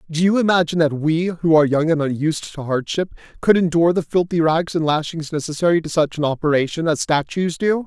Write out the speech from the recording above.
Do you imagine that we, who are young and unused to hardship, could endure the filthy rags and lashings necessary to such an operation as statues do?